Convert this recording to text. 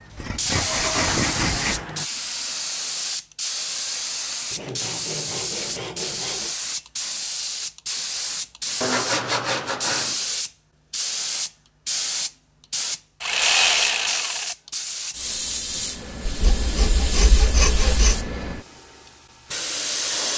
(no speech)